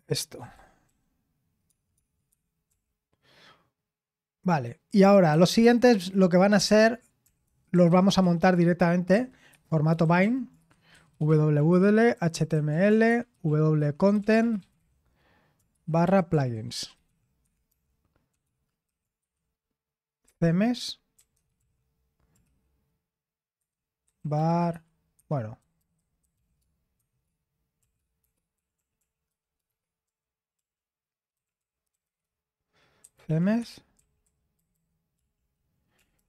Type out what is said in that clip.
Esto. Vale, y ahora los siguientes lo que van a ser, los vamos a montar directamente, formato bind, www, html, wcontent, /plugins, themes, bueno, themes.